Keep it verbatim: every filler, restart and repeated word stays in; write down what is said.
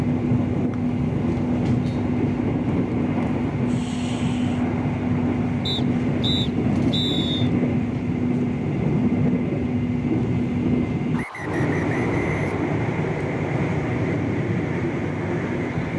(no speech)